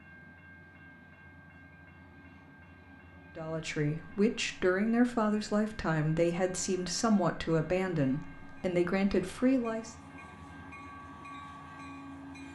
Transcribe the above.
Idolatry, which during their father's lifetime they had seemed somewhat to abandon, and they granted free license.